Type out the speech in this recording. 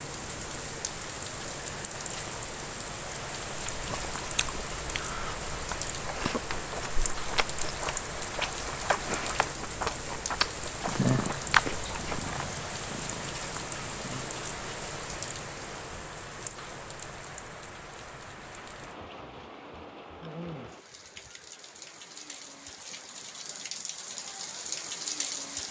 (no speech)